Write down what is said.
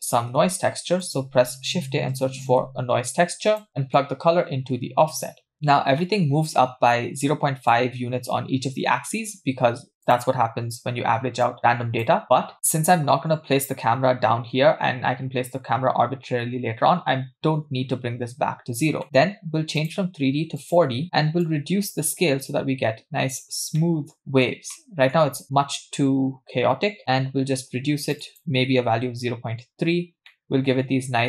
some noise texture. So press Shift A and search for a noise texture and plug the color into the offset. Now everything moves up by 0.5 units on each of the axes because that's what happens when you average out random data. But since I'm not going to place the camera down here and I can place the camera arbitrarily later on, I don't need to bring this back to 0. Then we'll change from 3D to 4D and we'll reduce the scale so that we get nice smooth waves. Right now it's much too chaotic and we'll just reduce it, maybe a value of 0.3. We'll give it these nice